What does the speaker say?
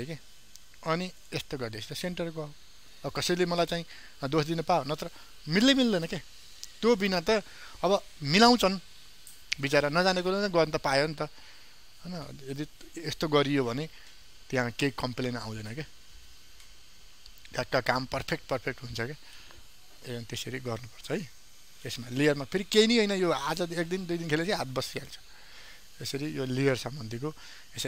के अनि यस्तो गर्दैछ सेन्टरको अब कसैले मलाई चाहिँ दोष दिन पाओ नत्र मिल्दैन के त्यो बिना त अब मिलाउँछन् बिचारा नजानेको गर्न त पायो नि त हैन यदि यस्तो गरियो भने त्यहाँ केही कम्प्लेन आउँदैन के ठ्याक्क काम पर्फेक्ट हुन्छ के त्यसरी गर्नुपर्छ है यसमा लेयरमा फेरि केही नै हैन यो आज एक दिन दुई दिन खेलेपछि हात बसिहाल्छ यसरी यो लेयर सम्बन्धीको